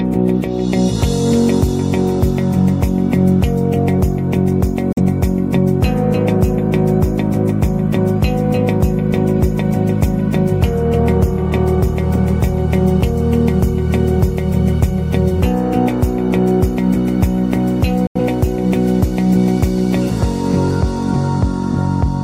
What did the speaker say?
(no speech)